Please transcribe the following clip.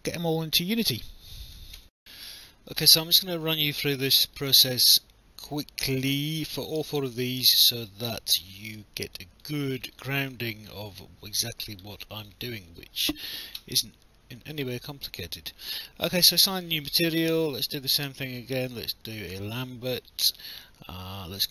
get them all into Unity. Okay, so I'm just going to run you through this process quickly for all 4 of these so that you get a good grounding of exactly what I'm doing, which isn't in any way complicated. Okay, so assign new material. Let's do the same thing again. Let's do a Lambert. Let's